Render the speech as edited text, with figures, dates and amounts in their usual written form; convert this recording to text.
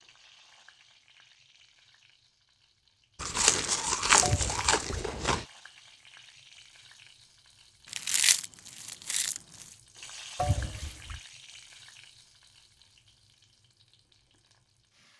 (no speech)